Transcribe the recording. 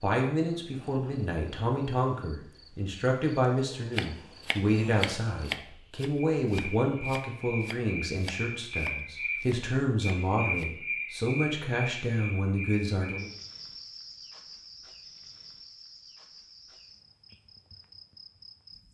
5 minutes before midnight, Tommy Tonker, instructed by Mr. New, who waited outside, came away with 1 pocketful of rings and shirt studs. His terms are moderate, so much cash down when the goods are delivered.